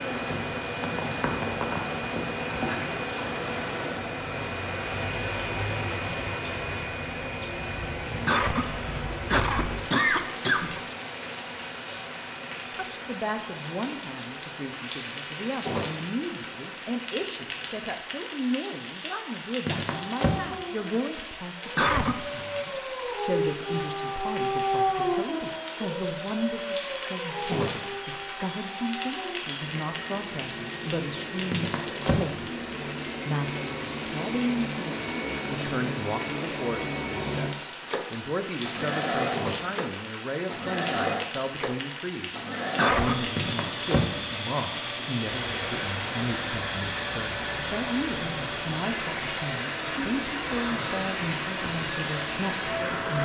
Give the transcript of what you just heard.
Touch the back of one hand with the freezing finger to the other, and immediately an itchy set up so annoying that I had to abandon my task. You're going to have to clasp hands so that the interested party can try to get a hold of it. Has the wonderful Cordelia discovered something? It was not sarcasm, but assumed playfulness, masking a threatening feeling. He turned and walked to the forest steps. When Dorothy discovered something shining, an array of sunshine fell between the trees. One of the young kids, Lamar, never had witnessed anything of this character. Don't you? When I caught the sneeze, don't you throw your claws in the paper like they were snap